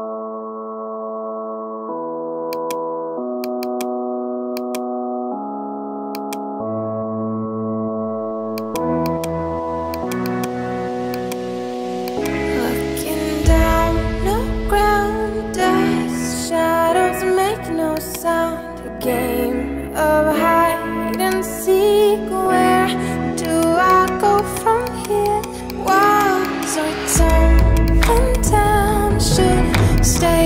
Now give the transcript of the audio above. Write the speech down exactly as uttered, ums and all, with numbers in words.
No sound, a game of hide and seek. Where do I go from here? Walls are torn and down, should stay